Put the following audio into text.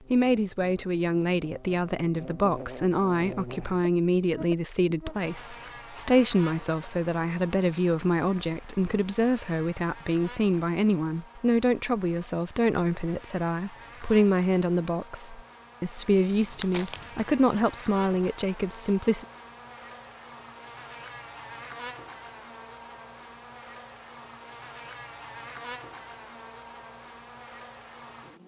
He made his way to a young lady at the other end of the box, and I, occupying immediately the seated place, stationed myself so that I had a better view of my object and could observe her without being seen by anyone. "No, don't trouble yourself, don't open it," said I, putting my hand on the box. "It's to be of use to me." I could not help smiling at Jacob's simplicity.